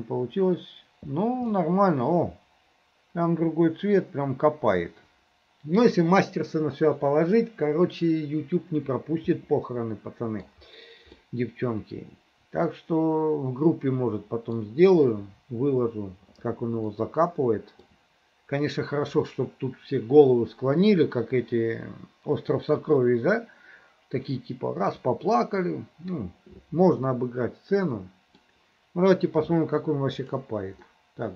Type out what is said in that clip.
Получилось, ну, нормально. О, прям другой цвет, прям копает. Но если мастерственно все положить, короче, YouTube не пропустит похороны, пацаны, девчонки. Так что в группе, может, потом сделаю, выложу, как он его закапывает. Конечно, хорошо, чтобы тут все головы склонили, как эти «Остров сокровищ», да? Такие типа раз поплакали. Ну, можно обыграть сцену. Ну, давайте посмотрим, как он вообще копает. Так.